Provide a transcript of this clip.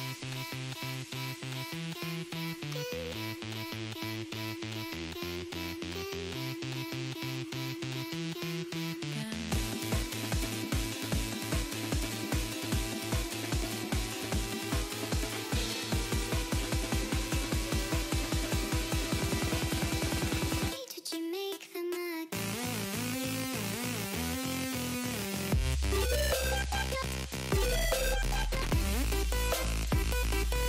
(no speech)